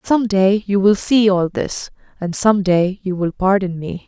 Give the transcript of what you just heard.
Someday you will see all this, and someday you will pardon me.